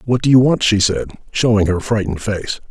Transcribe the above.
"What do you want?" she said, showing her frightened face.